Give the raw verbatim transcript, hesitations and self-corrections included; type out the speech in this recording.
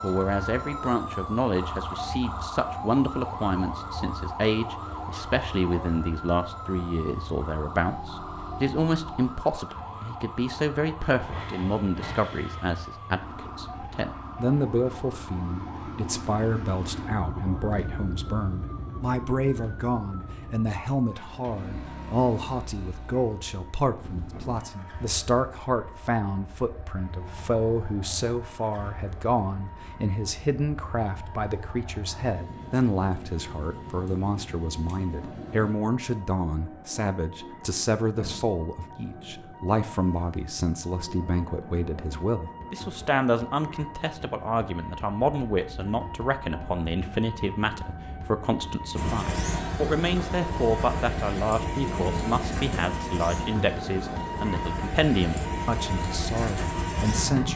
whereas every branch of knowledge has received such wonderful acquirements since his age, especially within these last three years or thereabouts, it is almost impossible he could be so very perfect in modern discoveries as his advocates pretend." Then the baleful fiend, its fire belched out and bright homes burned. "My brave are gone, and the helmet hard, all haughty with gold, shall part from its plotting." The stark heart found footprint of foe who so far had gone in his hidden craft by the creature's head. Then laughed his heart, for the monster was minded, ere morn should dawn, savage, to sever the soul of each, life from body, since lusty banquet waited his will. This will stand as an uncontestable argument that our modern wits are not to reckon upon the infinity of matter for a constant supply. What remains therefore but that our large recourse must be had to large indexes and little compendium. Much into sorrow, and censure